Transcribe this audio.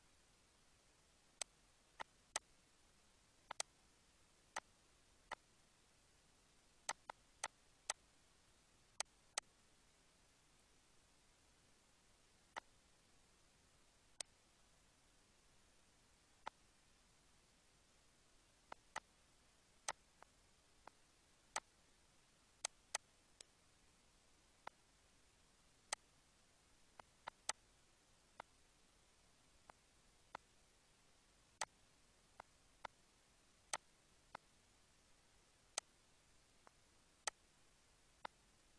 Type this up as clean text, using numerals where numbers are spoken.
(no speech)